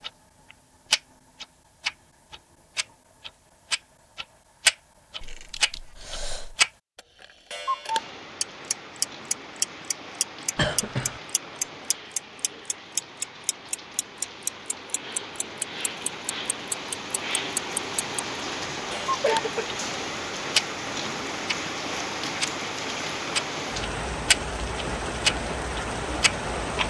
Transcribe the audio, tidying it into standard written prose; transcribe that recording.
(no speech)